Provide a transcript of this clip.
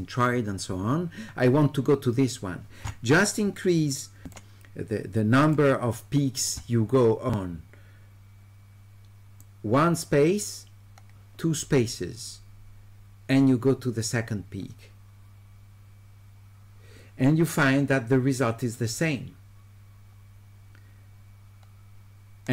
tried and so on. I want to go to this one. Just increase the number of peaks you go on. 1 space, 2 spaces, and you go to the second peak. And you find that the result is the same.